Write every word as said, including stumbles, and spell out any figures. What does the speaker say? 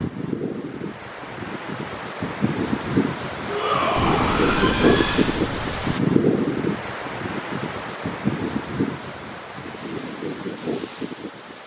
(no speech)